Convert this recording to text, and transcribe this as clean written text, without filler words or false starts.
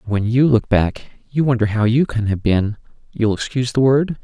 When you look back, you wonder how you can have been, you'll excuse the word,